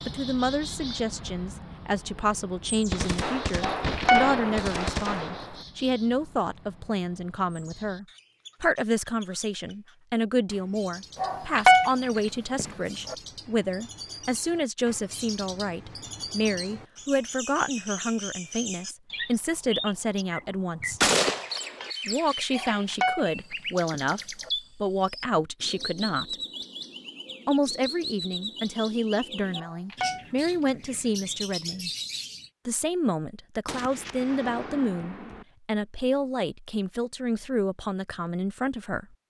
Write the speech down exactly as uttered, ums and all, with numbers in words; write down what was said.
But to the mother's suggestions as to possible changes in the future, the daughter never responded. She had no thought of plans in common with her. Part of this conversation, and a good deal more, passed on their way to Testbridge, whither, as soon as Joseph seemed all right, Mary, who had forgotten her hunger and faintness, insisted on setting out at once. Walk she found she could, well enough, but walk out she could not. Almost every evening, until he left Durnmelling, Mary went to see Mister Redmain. The same moment the clouds thinned about the moon, and a pale light came filtering through upon the common in front of her.